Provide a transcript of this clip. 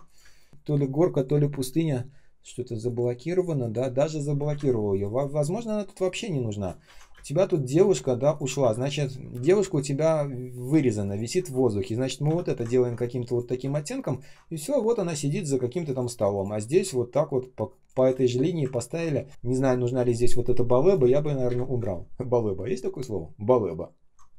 То ли горка, то ли пустыня. Что-то заблокировано, да, даже заблокировал ее. Возможно, она тут вообще не нужна. У тебя тут девушка, да, ушла. Значит, девушка у тебя вырезана, висит в воздухе. Значит, мы вот это делаем каким-то вот таким оттенком. И все, вот она сидит за каким-то там столом. А здесь вот так вот по этой же линии поставили. Не знаю, нужна ли здесь вот эта балеба. Я бы, наверное, убрал. Балеба. Есть такое слово? Балеба.